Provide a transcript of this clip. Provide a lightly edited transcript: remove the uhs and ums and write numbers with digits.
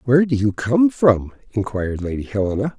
"Where do you come from?" inquired Lady Helena.